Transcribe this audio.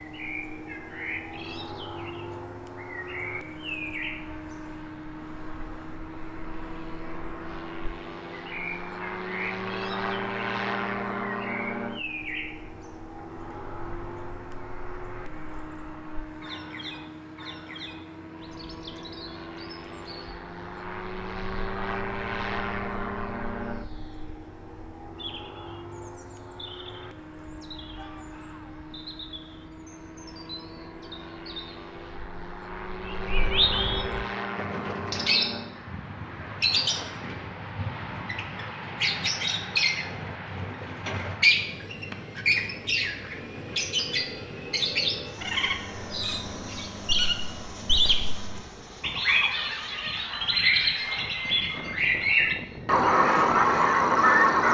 (no speech)